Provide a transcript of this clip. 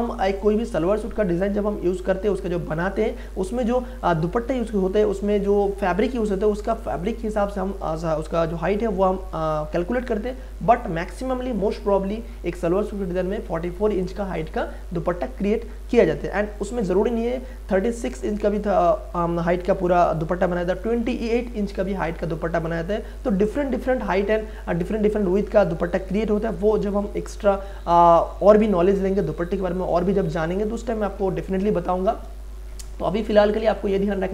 कोई भी सलवार सूट का डिज़ाइन जब हम यूज़ करते हैं, उसका जो बनाते हैं, उसमें जो दुपट्टे यूज़ होते हैं, उसमें जो फैब्रिक यूज़ होता है, उसका फैब्रिक के हिसाब से हम उसका जो हाइट है वो हम कैलकुलेट करते हैं। बट मैक्सिममली मोस्ट प्रॉब्ली एक सलवार सूट के डिज़ाइन में 44 इंच का हाइट का दुपट्टा क्रिएट किया जाता है। एंड उसमें ज़रूरी नहीं है 36 इंच का भी हाइट का पूरा दुपट्टा बनाया था, 28 इंच का भी हाइट का दुपट्टा बनाया था। तो different height and different width का दुपट्टा क्रिएट होता है। वो जब हम एक्स्ट्रा और भी नॉलेज लेंगे दुपट्टे के बारे में और भी जब जानेंगे तो उस टाइम मैं आपको डेफिनेटली बताऊंगा। तो अभी फिलहाल के लिए आपको ये ध्यान रखना